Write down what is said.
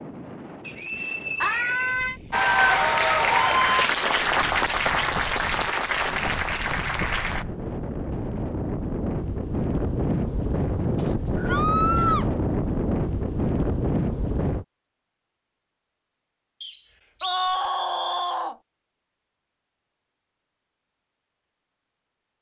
(no speech)